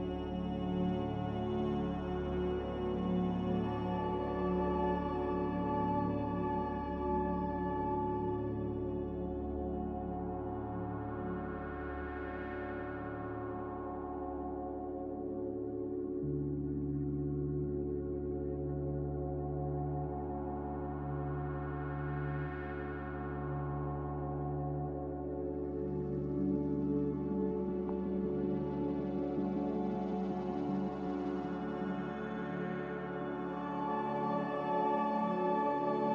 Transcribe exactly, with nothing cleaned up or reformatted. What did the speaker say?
(no speech)